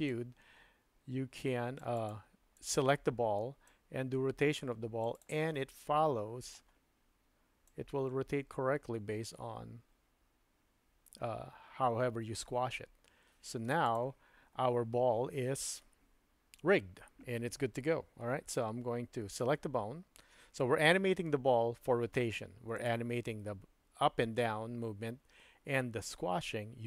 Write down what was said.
skewed, you can select the ball and do rotation of the ball, and it follows. It will rotate correctly based on however you squash it. So now our ball is rigged and it's good to go. Alright, so I'm going to select the bone. So we're animating the ball for rotation. We're animating the up and down movement and the squashing